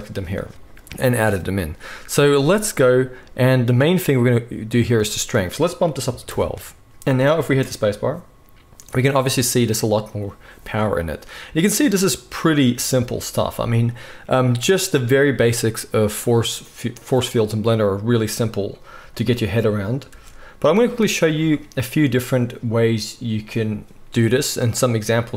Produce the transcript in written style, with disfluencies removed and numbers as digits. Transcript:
them here and added them in. So let's go, and the main thing we're going to do here is the strength. So let's bump this up to 12. And now if we hit the spacebar, we can obviously see there's a lot more power in it. You can see this is pretty simple stuff. I mean, just the very basics of force fields in Blender are really simple to get your head around. But I'm going to quickly show you a few different ways you can do this and some examples